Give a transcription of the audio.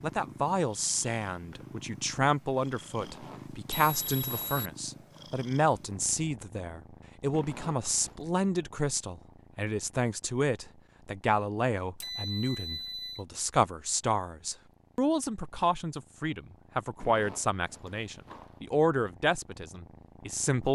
Let that vile sand, which you trample underfoot, be cast into the furnace. Let it melt and seethe there. It will become a splendid crystal, and it is thanks to it that Galileo and Newton will discover stars. Rules and precautions of freedom have required some explanation. The order of despotism is simple